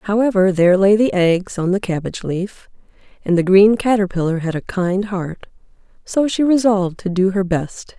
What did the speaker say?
However, there lay the eggs on the cabbage leaf, and the green caterpillar had a kind heart, so she resolved to do her best